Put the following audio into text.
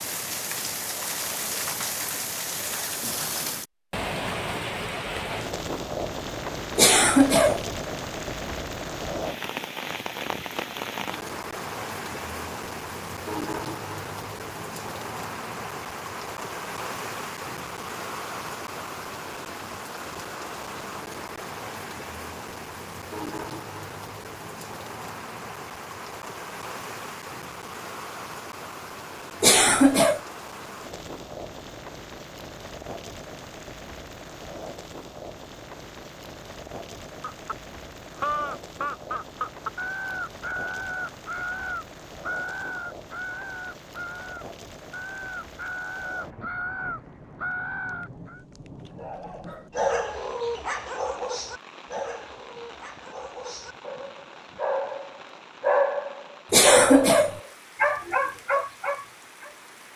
(no speech)